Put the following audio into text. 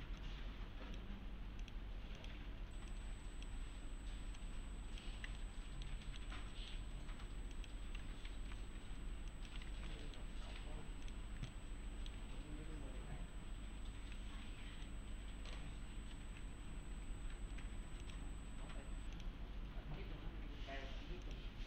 (no speech)